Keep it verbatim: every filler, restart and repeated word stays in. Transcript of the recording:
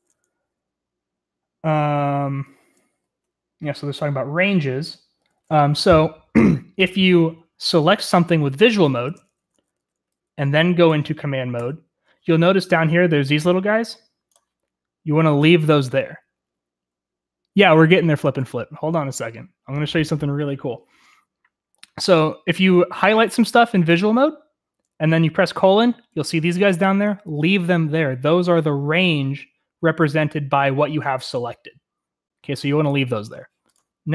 Um, yeah, so they're talking about ranges. Um, so if you select something with visual mode and then go into command mode, you'll notice down here there's these little guys. You want to leave those there. Yeah, we're getting there, flip and flip. Hold on a second. I'm going to show you something really cool. So if you highlight some stuff in visual mode and then you press colon, you'll see these guys down there. Leave them there. Those are the range represented by what you have selected. Okay, so you want to leave those there.